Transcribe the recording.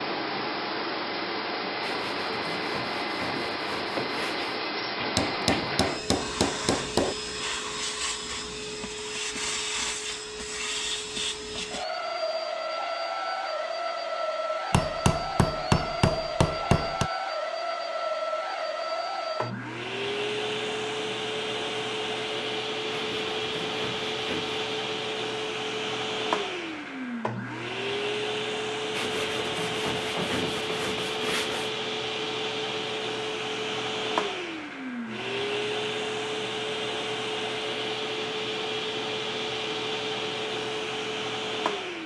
(no speech)